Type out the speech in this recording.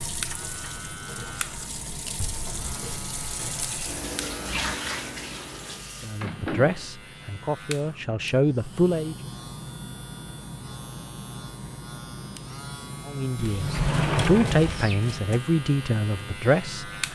The dress and coiffure shall show the full age in years. But all take pains that every detail of the dress